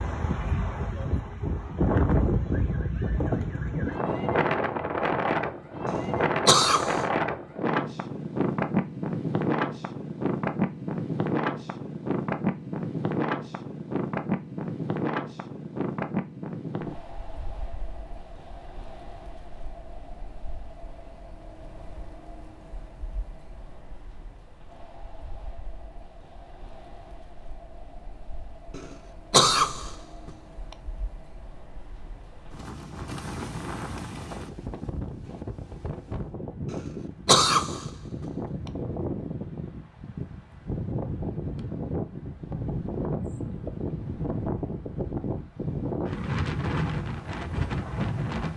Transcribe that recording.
(no speech)